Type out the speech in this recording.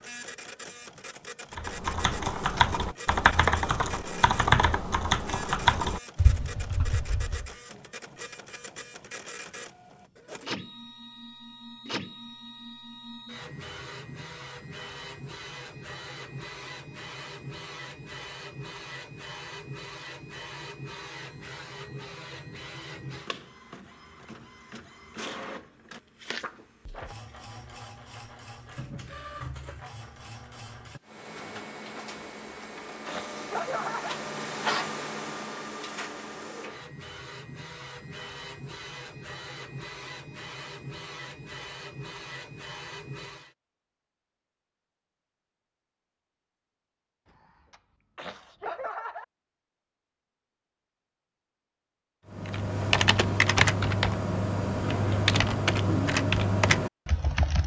(no speech)